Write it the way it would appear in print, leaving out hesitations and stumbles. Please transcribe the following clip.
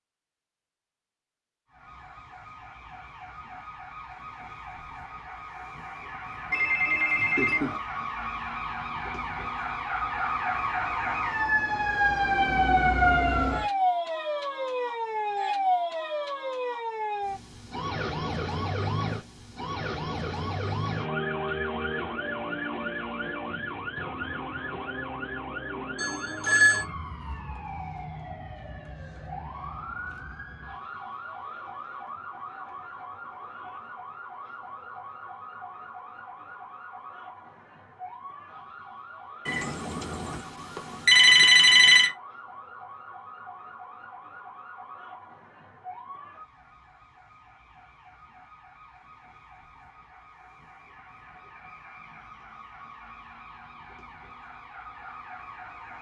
(no speech)